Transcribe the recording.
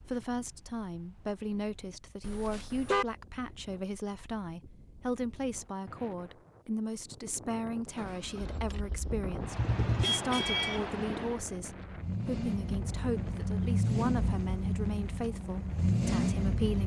For the first time, Beverly noticed that he wore a huge black patch over his left eye, held in place by a cord. In the most despairing terror she had ever experienced, she started toward the lead horses, hoping against hope that at least one of her men had remained faithful, looked at him appealingly.